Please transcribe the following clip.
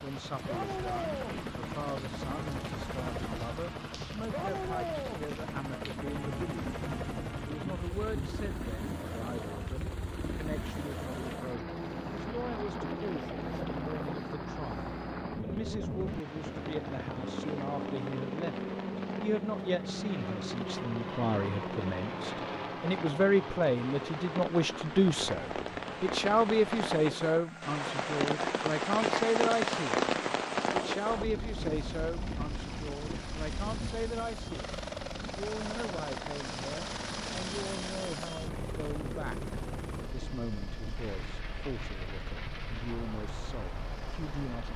When supper was done, the father, son and his father's mother smoked their pipes together amicably in the village. There was not a word said then by either of them in connection with what was broken. His lawyer was to call for him on the morning of the trial. Mrs. Woodward was to be at the house soon after he had left. He had not yet seen her since the inquiry had commenced, and it was very plain that he did not wish to do so. "It shall be if you say so," answered George, "but I can't say that I see it." "It shall be if you say so," answered George, "but I can't say that I see it. You all know why I came here, and you all know how I am going back." At this moment his voice faltered a little, and he almost sobbed. "You do not